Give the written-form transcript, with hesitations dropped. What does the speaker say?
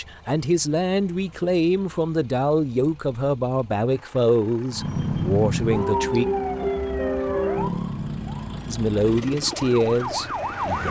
and his land reclaim from the dull yoke of her barbaric foes, watering the trees, melodious tears,